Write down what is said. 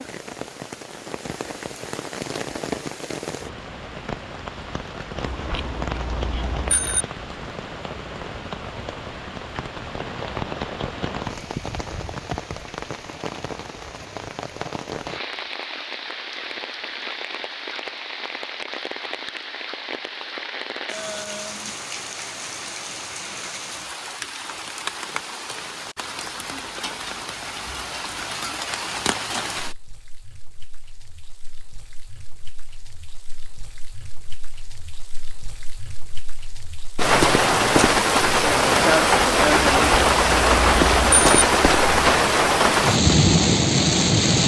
(no speech)